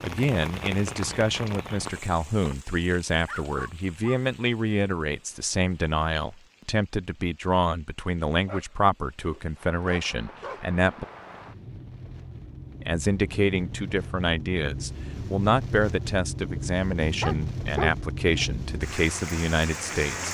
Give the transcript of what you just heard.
Again, in his discussion with Mr. Calhoun 3 years afterward, he vehemently reiterates the same denial, attempted to be drawn between the language proper to a confederation and that, as indicating two different ideas, will not bear the test of examination and application to the case of the United States.